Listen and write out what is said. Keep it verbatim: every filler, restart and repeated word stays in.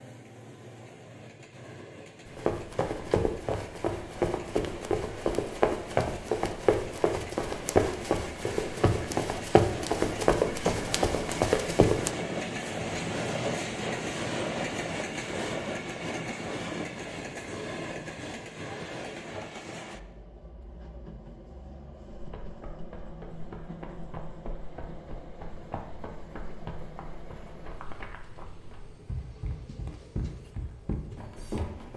(no speech)